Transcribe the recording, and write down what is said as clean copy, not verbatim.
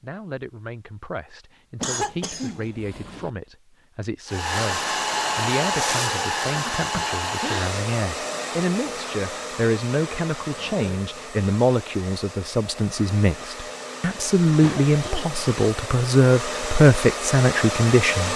Now let it remain compressed until the heat has radiated from it, as it soon will, and the air becomes of the same temperature as the surrounding air. In a mixture, there is no chemical change in the molecules of the substances mixed. Absolutely impossible to preserve perfect sanitary conditions.